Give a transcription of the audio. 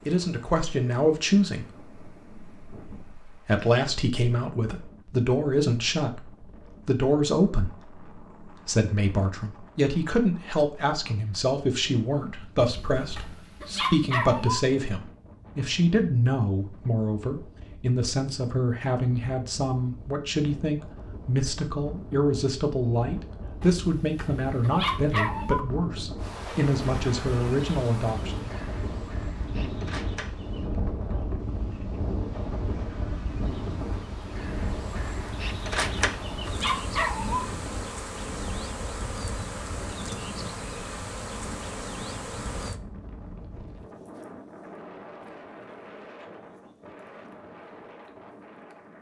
It isn't a question now of choosing. At last he came out with it. The door isn't shut. The door's open, said May Bartram. Yet he couldn't help asking himself if she weren't, thus pressed, speaking but to save him. If she did know, moreover, in the sense of her having had some, what should he think, mystical, irresistible light, this would make the matter not better, but worse, inasmuch as her original adoption.